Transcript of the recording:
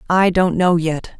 I don't know yet.